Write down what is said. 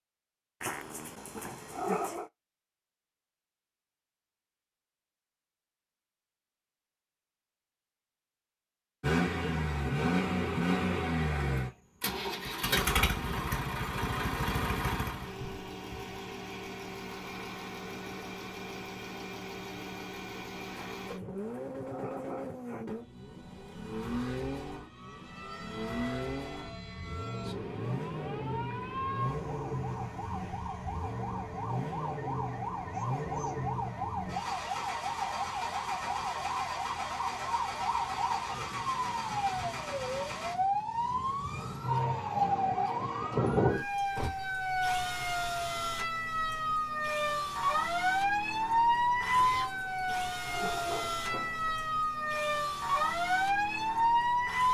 (no speech)